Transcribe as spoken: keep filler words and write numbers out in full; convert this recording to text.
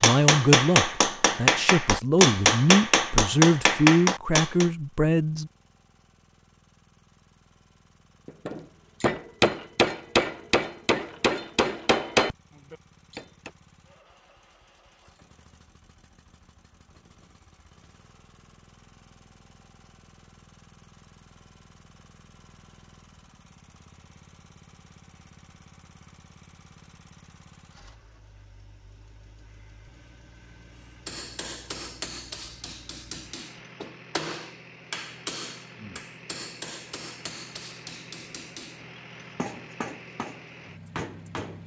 My own good luck. That ship was loaded with meat, preserved food, crackers, breads.